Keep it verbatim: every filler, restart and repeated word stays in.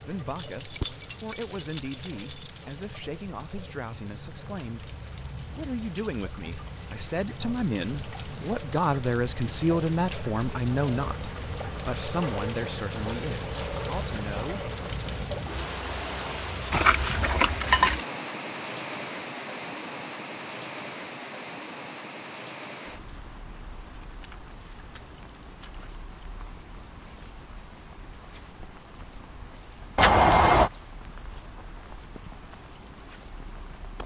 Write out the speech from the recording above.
Then Bacchus, for it was indeed he, as if shaking off his drowsiness, exclaimed, "What are you doing with me?" I said to my men, "What god there is concealed in that form I know not, but some one there certainly is. I ought to know."